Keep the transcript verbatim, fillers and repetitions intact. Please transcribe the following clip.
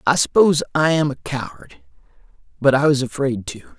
I suppose I am a coward, but I was afraid to.